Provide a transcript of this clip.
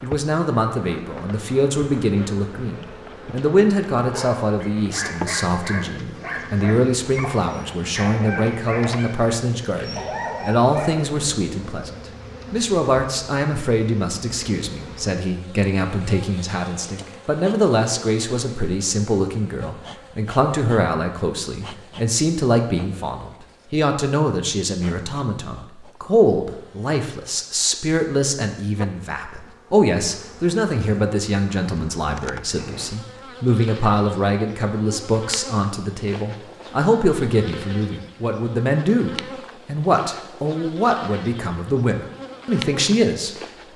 It was now the month of April, and the fields were beginning to look green, and the wind had got itself out of the east and was soft and genial, and the early spring flowers were showing their bright colours in the parsonage garden, and all things were sweet and pleasant. "Miss Robarts, I am afraid you must excuse me," said he, getting up and taking his hat and stick. But nevertheless Grace was a pretty, simple-looking girl, and clung to her ally closely, and seemed to like being fondled. "He ought to know that she is a mere automaton, cold, lifeless, spiritless, and even vapid." "Oh yes, there's nothing here but this young gentleman's library," said Lucy, moving a pile of ragged, coverless books onto the table. "I hope you'll forgive me for moving. What would the men do? And what, oh what would become of the women? Who do you think she is?